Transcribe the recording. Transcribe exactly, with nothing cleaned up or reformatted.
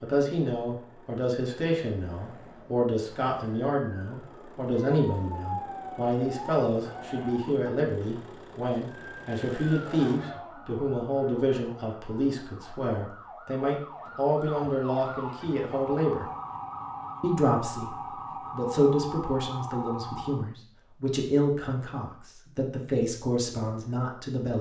But does he know, or does his station know, or does Scotland Yard know, or does anybody know, why these fellows should be here at liberty when, as reputed thieves, to whom a whole division of police could swear, they might all be under lock and key at hard labor? He drops thee, but so disproportions the limbs with humours, which it ill concocts, that the face corresponds not to the belly.